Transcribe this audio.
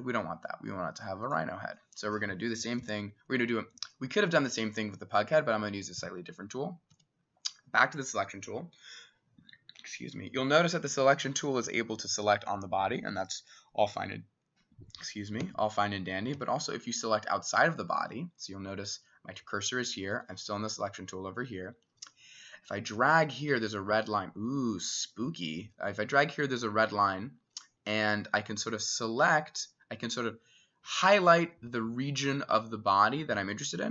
We don't want that. We want it to have a rhino head. So we're going to do the same thing. We're going to do it. We could have done the same thing with the pug head, but I'm going to use a slightly different tool. Back to the selection tool. Excuse me. You'll notice that the selection tool is able to select on the body, and that's all fine and all fine and dandy. But also if you select outside of the body, so you'll notice my cursor is here. I'm still in the selection tool over here. If I drag here, there's a red line. Ooh, spooky. If I drag here, there's a red line, and I can sort of select, I can sort of highlight the region of the body that I'm interested in.